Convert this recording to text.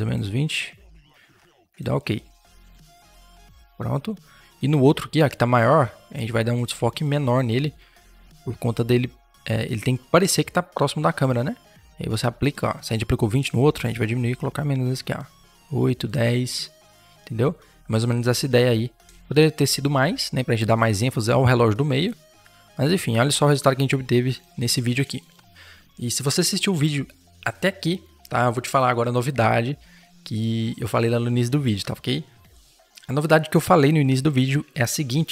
menos 20 e dá ok. Pronto. E no outro aqui, ó, que tá maior, a gente vai dar um desfoque menor nele, por conta dele, ele tem que parecer que tá próximo da câmera, né? Aí você aplica, ó, se a gente aplicou 20 no outro, a gente vai diminuir e colocar menos nesse aqui, ó. 8, 10, entendeu? Mais ou menos essa ideia aí. Poderia ter sido mais, né, pra gente dar mais ênfase ao relógio do meio. Mas enfim, olha só o resultado que a gente obteve nesse vídeo aqui. E se você assistiu o vídeo até aqui, tá? Eu vou te falar agora a novidade que eu falei lá no início do vídeo, tá ok? A novidade que eu falei no início do vídeo é a seguinte,